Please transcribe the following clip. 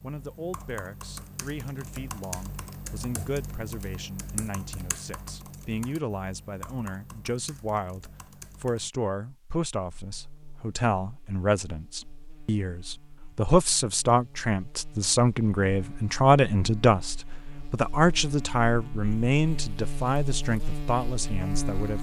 One of the old barracks, 300 feet long, was in good preservation in 1906, being utilized by the owner, Joseph Wild, for a store, post office, hotel, and residence. For years, the hoofs of stock tramped the sunken grave and trod it into dust, but the arch of the tire remained to defy the strength of thoughtless hands that would have